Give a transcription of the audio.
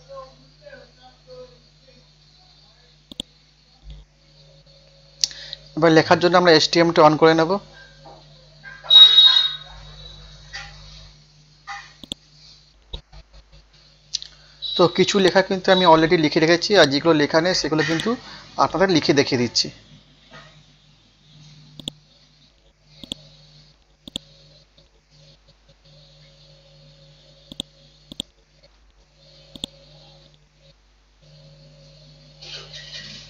এবার লেখার জন্য আমরা HTML টা অন করে নেব। তো কিছু লেখা কিন্তু আমি অলরেডি লিখে রেখেছি, আর যেগুলো লেখা নেই সেগুলো কিন্তু আপনাদের লিখে দেখিয়ে দিচ্ছি।